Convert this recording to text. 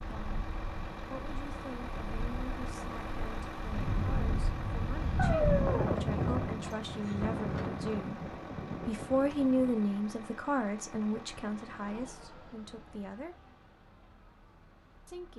What would you think of anyone who sat down to collect cards for money too, which I hope and trust you never will do? Before he knew the names of the cards and which counted highest and took the other? Thinking.